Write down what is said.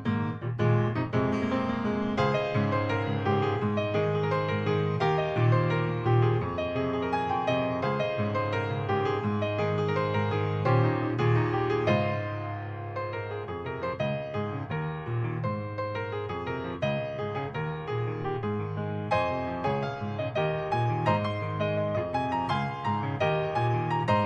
(no speech)